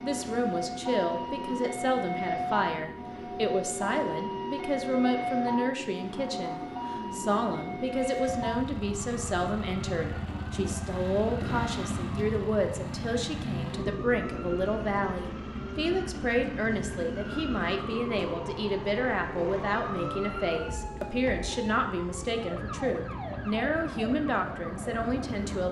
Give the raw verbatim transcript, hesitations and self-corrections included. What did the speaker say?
This room was chill because it seldom had a fire. It was silent because remote from the nursery and kitchen. Solemn because it was known to be so seldom entered. She stole cautiously through the woods until she came to the brink of a little valley. Felix prayed earnestly that he might be enabled to eat a bitter apple without making a face. Appearance should not be mistaken for truth. Narrow human doctrines that only tend to